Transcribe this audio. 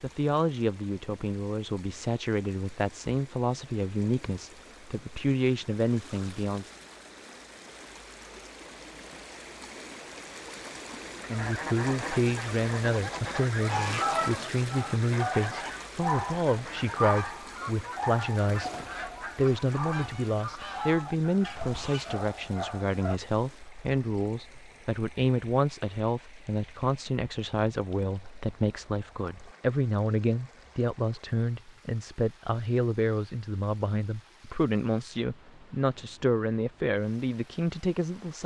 The theology of the utopian rulers will be saturated with that same philosophy of uniqueness, the repudiation of anything beyond. And with Google Page ran another, a fair-haired woman with strangely familiar face. "Follow, follow!" she cried, with flashing eyes. There is not a moment to be lost. There would be many precise directions regarding his health, and rules that would aim at once at health and that constant exercise of will that makes life good. Every now and again, the outlaws turned and sped a hail of arrows into the mob behind them. "Prudent, monsieur, not to stir in the affair and leave the king to take his little